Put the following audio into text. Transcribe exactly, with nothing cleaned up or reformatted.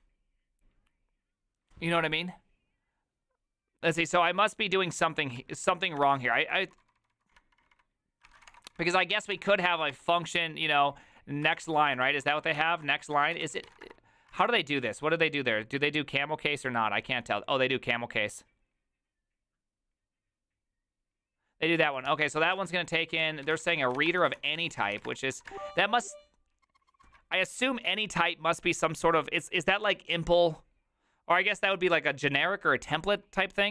You know what I mean? Let's see. So I must be doing something something wrong here. I, I because I guess we could have a function, you know, next line, right? Is that what they have? Next line? Is it? How do they do this? What do they do there? Do they do camel case or not? I can't tell. Oh, they do camel case. They do that one. Okay, so that one's going to take in, they're saying a reader of any type, which is, that must, I assume any type must be some sort of, is, is that like impl? Or I guess that would be like a generic or a template type thing?